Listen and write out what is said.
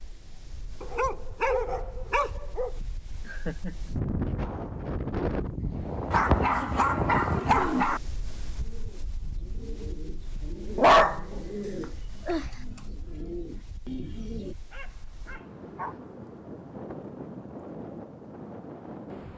(no speech)